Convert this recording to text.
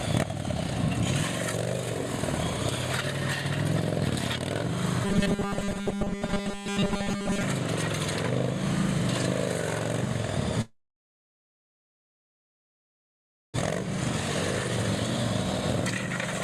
(no speech)